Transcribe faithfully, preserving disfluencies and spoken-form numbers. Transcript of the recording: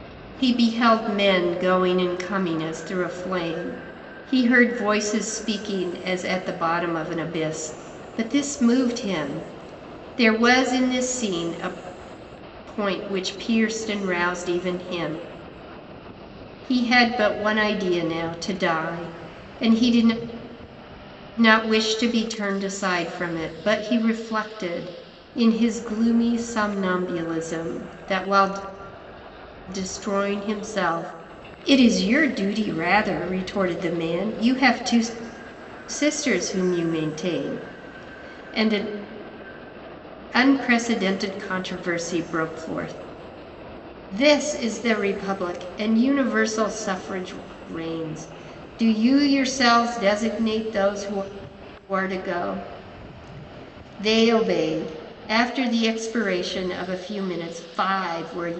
He beheld men going and coming as through a flame. He heard voices speaking as at the bottom of an abyss, but this moved him. There was in this scene a point which pierced and roused even him. He had but one idea now, to die, and he did not wish to be turned aside from it, but he reflected in his gloomy somnambulism that while destroying himself, "It is your duty rather," retorted the man. "You have two sisters whom you maintain." And an unprecedented controversy broke forth. "This is the Republic, and universal suffrage reigns. Do you yourselves designate those who are to go?" They obeyed. After the expiration of a few minutes, five were